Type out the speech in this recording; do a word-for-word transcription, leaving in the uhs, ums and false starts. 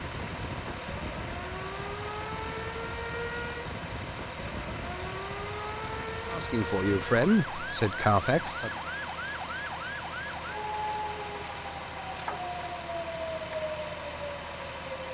"Asking for you, friend," said Carfax.